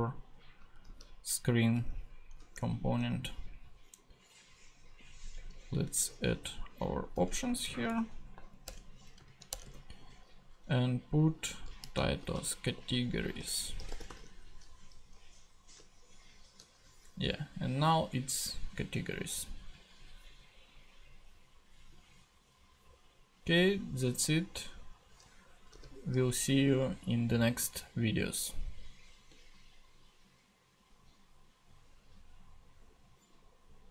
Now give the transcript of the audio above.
screen component. Let's add our options here and put titles categories. Yeah, and now it's categories. Okay, that's it. We'll see you in the next videos.